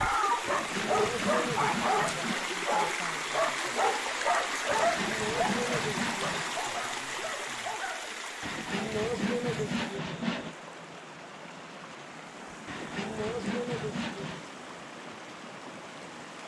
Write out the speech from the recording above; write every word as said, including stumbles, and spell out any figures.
(no speech)